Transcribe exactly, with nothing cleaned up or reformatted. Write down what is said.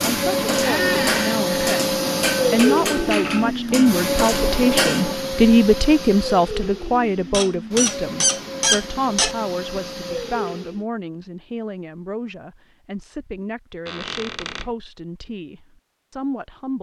on such a test now and then, and not without much inward palpitation did he betake himself to the quiet abode of wisdom, where Tom Towers was to be found o' mornings inhaling ambrosia and sipping nectar in the shape of toast and tea, somewhat humble